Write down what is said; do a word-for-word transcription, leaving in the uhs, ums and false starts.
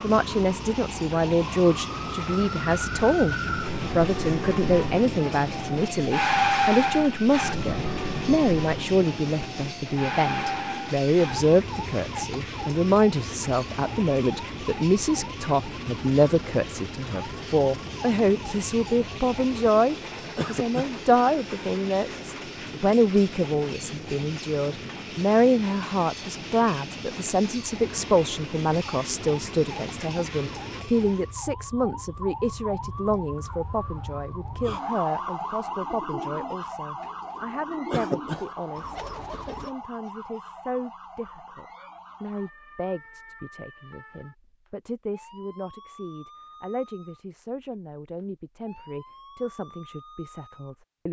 The Marchioness did not see why Lord George should leave the house at all. Brotherton couldn't know anything about it in Italy, and if George must go, Mary might surely be left there for the event. Mary observed the curtsy, and reminded herself at the moment that Missus Toff had never curtsied to her before. "I hope this will be a pop and joy, because I might die before the next." When a week of all this had been endured, Mary in her heart was glad that the sentence of expulsion from Manor Cross still stood against her husband, feeling that six months of reiterated longings for a Popenjoy would kill her and the possible Popenjoy also. I have endeavoured to be honest, but sometimes it is so difficult. Mary begged to be taken with him, but to this he would not accede, alleging that his sojourn there would only be temporary till something should be settled.